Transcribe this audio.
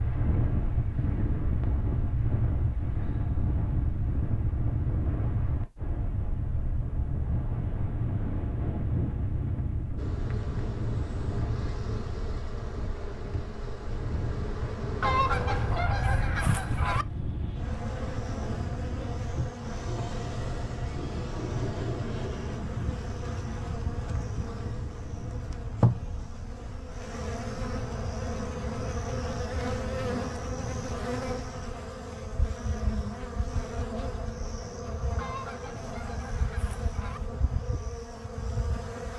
(no speech)